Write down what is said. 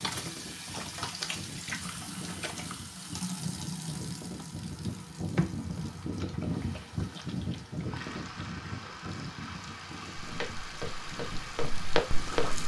(no speech)